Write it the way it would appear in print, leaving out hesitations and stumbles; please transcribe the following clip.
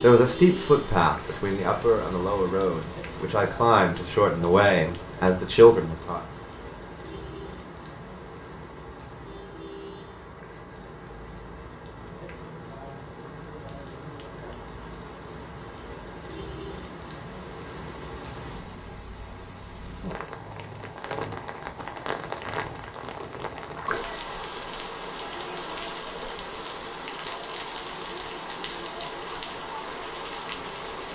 There was a steep footpath between the upper and the lower road, which I climbed to shorten the way, as the children were taught.